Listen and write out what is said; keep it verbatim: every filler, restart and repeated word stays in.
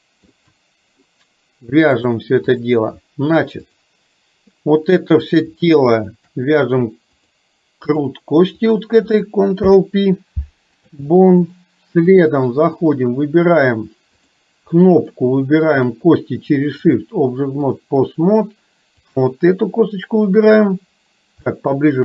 вяжем все это дело. Значит, вот это все тело вяжем крут кости вот к этой контрол-P, бон. Следом заходим, выбираем кнопку, выбираем кости через Shift, Object Mode, Post Mode. Вот эту косточку выбираем. Так, поближе